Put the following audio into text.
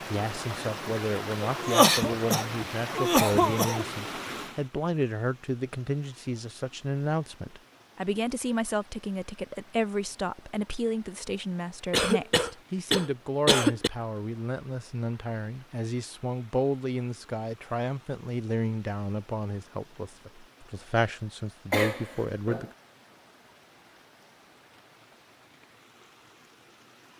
He asked himself whether it were not the act of a woman whose natural purity and innocence had blinded her to the contingencies of such an announcement. I began to see myself taking a ticket at every stop and appealing to the station master at the next. He seemed to glory in his power, relentless and untiring, as he swung boldly in the sky, triumphantly leering down upon his helpless foot. It was fashioned since the days before Edward the